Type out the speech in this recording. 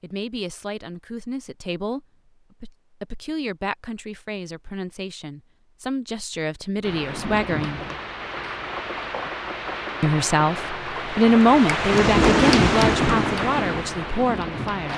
It may be a slight uncouthness at table, a peculiar backcountry phrase or pronunciation, some gesture of timidity or swaggering. Herself, and in a moment they were back again with large pots of water which they poured on the fire.